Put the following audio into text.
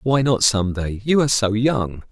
Why not someday? You are so young.